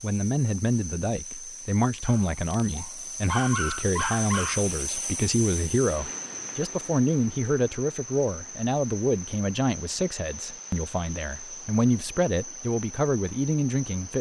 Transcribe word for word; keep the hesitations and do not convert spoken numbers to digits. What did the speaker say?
When the men had mended the dike, they marched home like an army, and Hans was carried high on their shoulders because he was a hero. Just before noon, he heard a terrific roar, and out of the wood came a giant with six heads you'll find there. And when you've spread it, it will be covered with eating and drinking fit